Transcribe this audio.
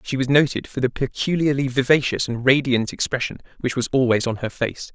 She was noted for the peculiarly vivacious and radiant expression which was always on her face.